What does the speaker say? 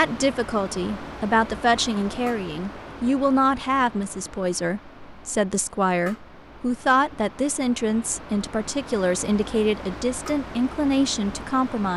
That difficulty about the fetching and carrying you will not have, Mrs. Poyser, said the squire, who thought that this entrance into particulars indicated a distant inclination to compromise.